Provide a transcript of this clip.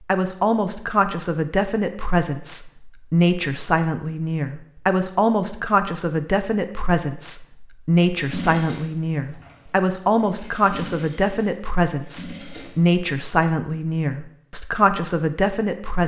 I was almost conscious of a definite presence, nature silently near. I was almost conscious of a definite presence, nature silently near. I was almost conscious of a definite presence, nature silently near. Conscious of a definite presence.